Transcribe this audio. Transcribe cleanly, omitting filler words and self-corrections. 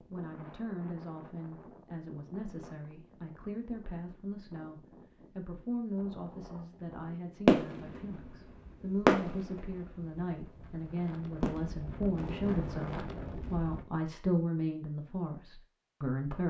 When I returned as often as it was necessary, I cleared their path from the snow, and performed those offices that I had seen done by Felix. The moon had disappeared from the night, and again where the lessened form showed itself, while I still remained in the forest.